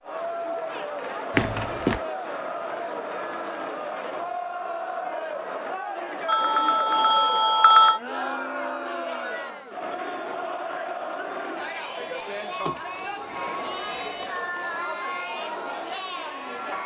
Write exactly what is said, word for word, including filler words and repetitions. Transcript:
(no speech)